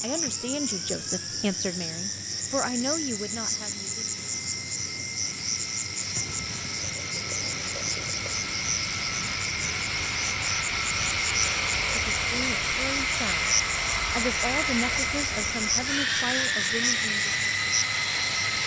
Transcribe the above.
"I understand you, Joseph," answered Mary, "for I know you would not have me leave you." With a scream of terror sound, as if all the necklaces of some heavenly choir of women angels were shaken.